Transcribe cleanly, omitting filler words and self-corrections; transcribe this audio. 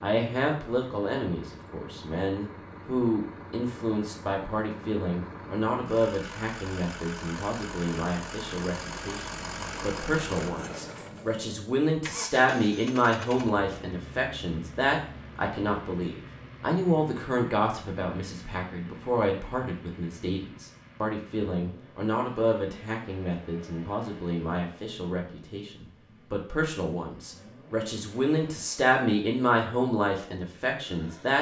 I have political enemies, of course, men who, influenced by party feeling, are not above attacking methods and possibly my official reputation, but personal ones, wretches willing to stab me in my home life and affections, that I cannot believe. I knew all the current gossip about Mrs. Packard before I had parted with Miss Davies. Party feeling are not above attacking methods and possibly my official reputation, but personal ones, wretches willing to stab me in my home life and affections, that